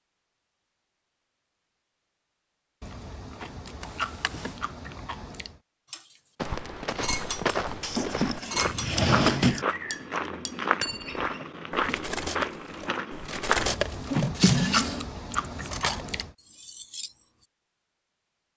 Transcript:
(no speech)